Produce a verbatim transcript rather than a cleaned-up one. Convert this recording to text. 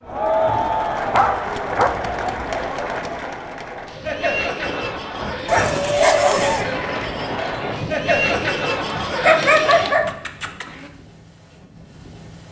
(no speech)